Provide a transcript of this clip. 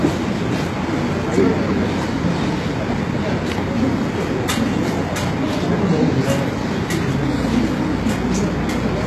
(no speech)